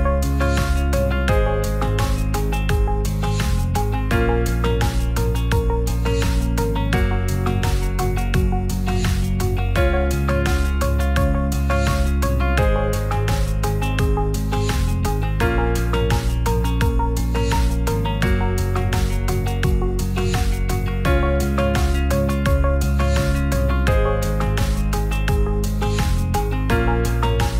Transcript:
(no speech)